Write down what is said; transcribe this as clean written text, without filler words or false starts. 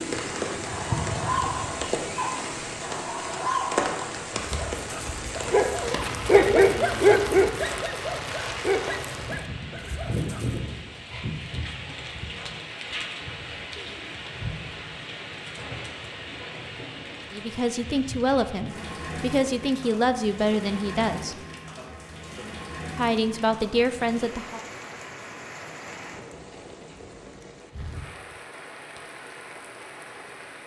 Because you think too well of him. Because you think he loves you better than he does. Tidings about the dear friends at the house.